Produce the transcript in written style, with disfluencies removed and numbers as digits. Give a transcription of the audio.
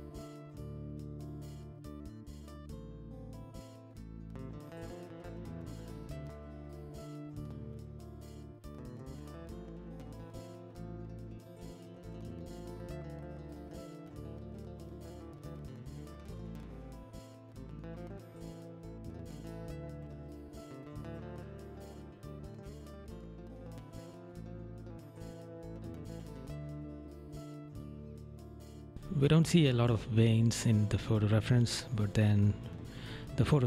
We don't see a lot of veins in the photo reference, but then the photo